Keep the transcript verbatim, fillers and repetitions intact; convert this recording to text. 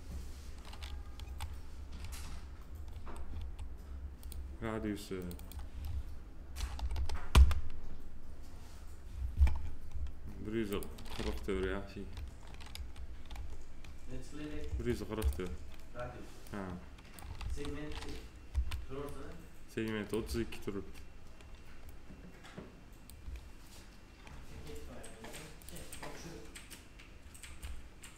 Radius uh, بريزة خرقته ورياحي بريزة خرقته ها segment otuz iki turuk